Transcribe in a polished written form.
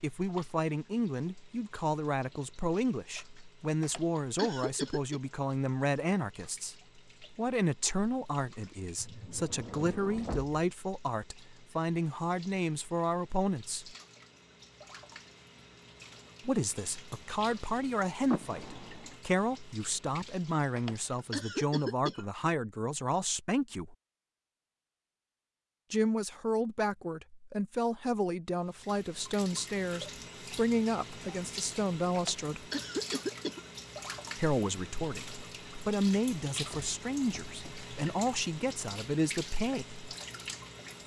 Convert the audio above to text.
If we were fighting England, you'd call the radicals pro-English. When this war is over, I suppose you'll be calling them red anarchists. What an eternal art it is. Such a glittery, delightful art, finding hard names for our opponents. What is this, a card party or a hen fight? Carol, you stop admiring yourself as the Joan of Arc of the hired girls or I'll spank you. Jim was hurled backward and fell heavily down a flight of stone stairs, springing up against a stone balustrade. Carol was retorting, but a maid does it for strangers, and all she gets out of it is the pay.